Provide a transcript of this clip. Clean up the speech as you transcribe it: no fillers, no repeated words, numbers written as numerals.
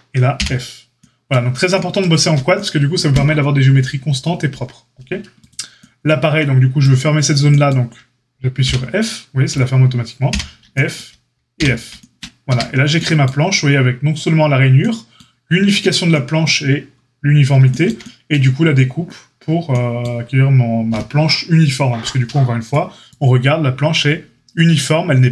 et là, F. Voilà, donc très important de bosser en quad, parce que du coup, ça vous permet d'avoir des géométries constantes et propres. Okay, là, pareil, donc du coup, je veux fermer cette zone-là, donc j'appuie sur F. Vous voyez, ça la ferme automatiquement. F et F. Voilà, et là, j'ai créé ma planche, vous voyez, avec non seulement la rainure, l'unification de la planche et l'uniformité, et du coup, la découpe pour acquérir ma planche uniforme. Parce que du coup, encore une fois, on regarde, la planche est uniforme, elle n'est